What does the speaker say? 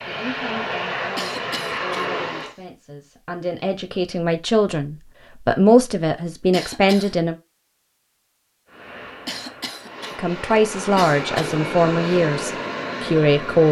income and living expenses and in educating my children, but most of it has been expended in a become twice as large as in former years, Curate Cole